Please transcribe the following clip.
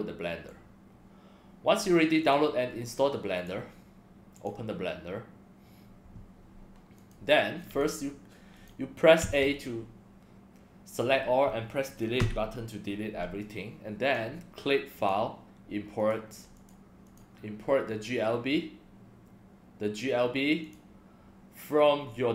the Blender. Once you already download and install the Blender, open the Blender. Then first you press A to select all and press delete button to delete everything, and then click File, import the GLB from your